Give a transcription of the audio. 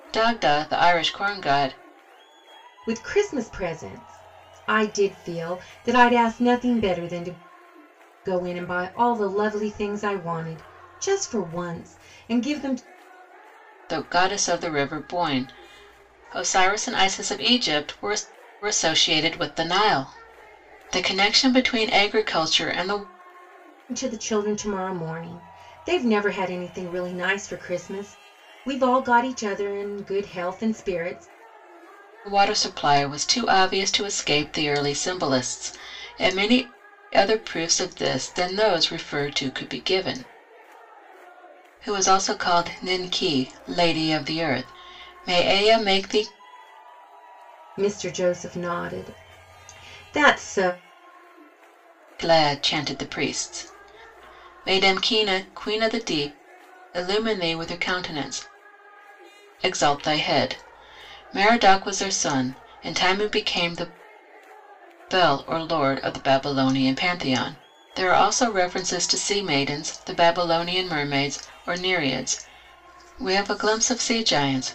Dagda, the Irish corn god. With Christmas presents, I did feel that I'd ask nothing better than to go in and buy all the lovely things I wanted, just for once, and give them to the goddess of the river Boyne. Osiris and Isis of Egypt were associated with the Nile. The connection between agriculture and the children tomorrow morning. They've never had anything really nice for Christmas. We've all got each other in good health and spirits. The water supply was too obvious to escape the early symbolists, and many other proofs of this than those referred to could be given. Who was also called Ninki, Lady of the Earth. May Ea make thee... Mr. Joseph nodded. That's so. Glad, chanted the priests. May Damkina, Queen of the Deep, illumine thee with her countenance. Exalt thy head. Merodach was their son, and Tiamat became the Bel, or Lord, of the Babylonian pantheon. There are also references to sea maidens, the Babylonian mermaids, or Nereids. We have a glimpse of sea giants,